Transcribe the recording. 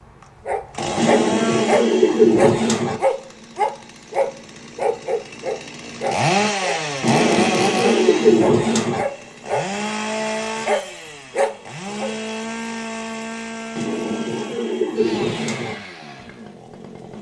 (no speech)